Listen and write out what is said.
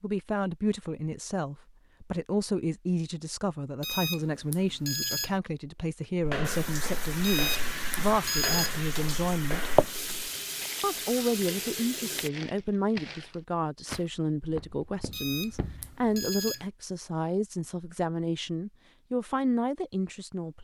will be found beautiful in itself, but it also is easy to discover that the titles and explanations which are calculated to place the hero in certain receptive moods vastly add to his enjoyment. I was already a little interested and open-minded with regard to social and political questions, and a little exercised in self-examination, you will find neither interest nor